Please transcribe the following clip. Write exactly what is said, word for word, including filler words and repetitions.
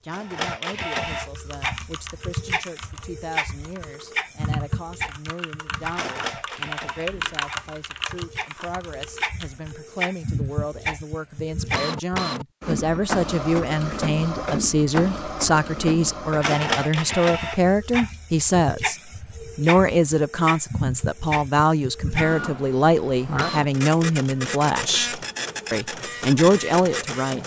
John did not write the epistles then, which the Christian church for two thousand years, and at a cost of millions of dollars, and at the greater sacrifice of truth and progress, has been proclaiming to the world as the work of the inspired John. Was ever such a view entertained of Caesar, Socrates, or of any other historical character? He says, "Nor is it of consequence that Paul values comparatively lightly having known him in the flesh." And George Eliot to write,